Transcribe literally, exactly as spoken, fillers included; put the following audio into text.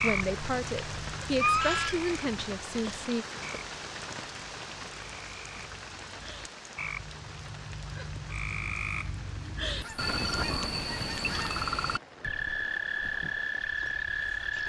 When they parted, he expressed his intention of soon seeing.